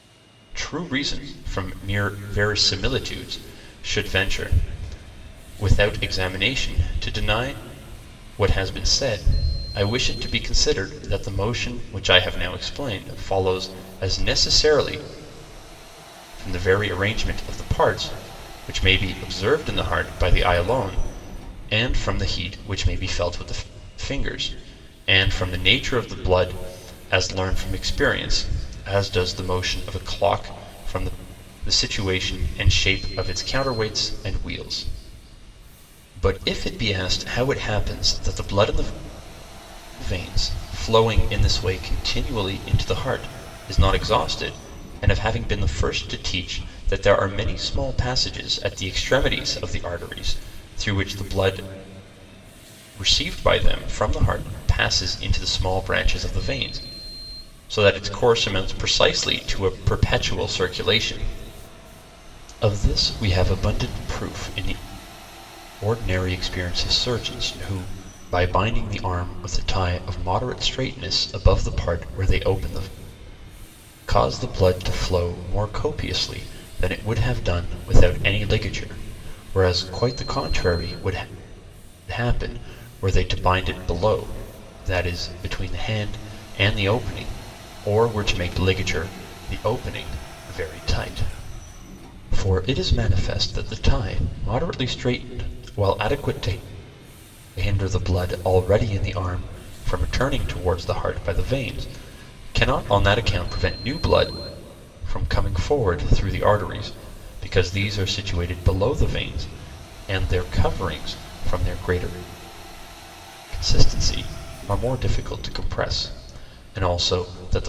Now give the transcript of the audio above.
True reason, from mere verisimilitudes, should venture, without examination, to deny what has been said. I wish it to be considered that the motion which I have now explained follows as necessarily from the very arrangement of the parts which may be observed in the heart by the eye alone, and from the heat which may be felt with the fingers, and from the nature of the blood as learned from experience, as does the motion of a clock from the situation and shape of its counterweights and wheels. But if it be asked how it happens that the blood in the veins, flowing in this way continually into the heart, is not exhausted, and of having been the first to teach that there are many small passages at the extremities of the arteries, through which the blood received by them from the heart passes into the small branches of the veins, so that its course amounts precisely to a perpetual circulation. Of this we have abundant proof in the ordinary experience of surgeons, who, by binding the arm with a tie of moderate straightness above the part where they open the cause the blood to flow more copiously than it would have done without any ligature, whereas quite the contrary would happen were they to bind it below, that is, between the hand and the opening, or were to make the ligature, the opening, very tight. For it is manifest that the tie, moderately straightened, while adequate to hinder the blood already in the arm from returning towards the heart by the veins, cannot on that account prevent new blood from coming forward through the arteries, because these are situated below the veins, and their coverings, from their greater consistency, are more difficult to compress, and also that the